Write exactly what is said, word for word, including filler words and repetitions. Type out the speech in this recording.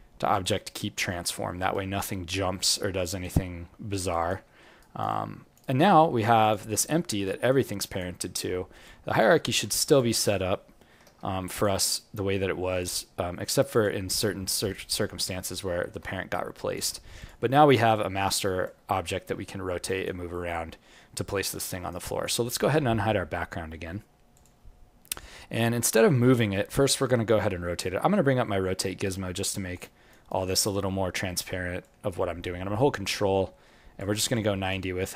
to object keep transform. That way nothing jumps or does anything bizarre. Um, and now we have this empty that everything's parented to. The hierarchy should still be set up um, for us the way that it was, um, except for in certain cir circumstances where the parent got replaced. But now we have a master object that we can rotate and move around to place this thing on the floor. So let's go ahead and unhide our background again. And instead of moving it, first we're going to go ahead and rotate it. I'm going to bring up my rotate gizmo just to make all this a little more transparent of what I'm doing. And I'm going to hold control, and we're just going to go ninety with